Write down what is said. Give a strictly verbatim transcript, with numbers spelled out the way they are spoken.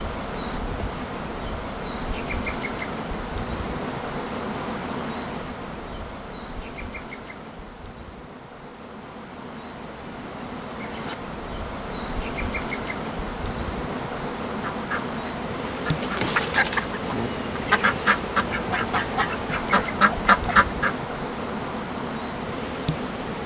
(no speech)